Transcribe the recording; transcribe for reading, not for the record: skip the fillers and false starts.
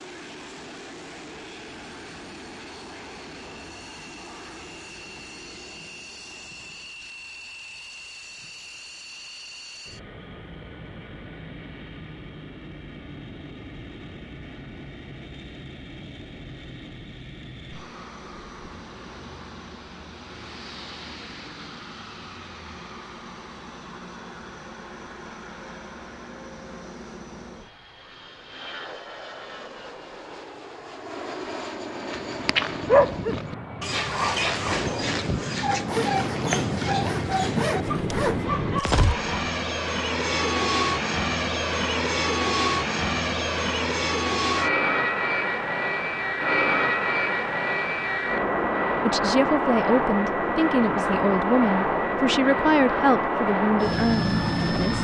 Giroflée opened, thinking it was the old woman, for she required help for the wounded Ern.